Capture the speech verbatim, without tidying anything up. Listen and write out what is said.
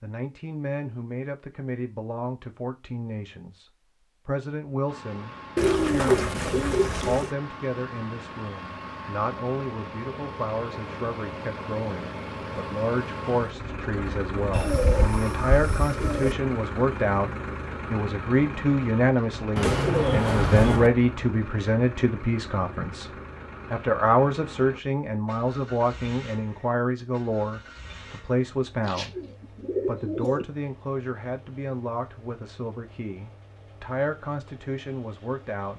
The nineteen men who made up the committee belonged to fourteen nations. President Wilson called them together in this room. Not only were beautiful flowers and shrubbery kept growing, but large forest trees as well. When the entire Constitution was worked out, it was agreed to unanimously and was then ready to be presented to the Peace Conference. After hours of searching and miles of walking and inquiries galore, the place was found. But the door to the enclosure had to be unlocked with a silver key. The entire Constitution was worked out,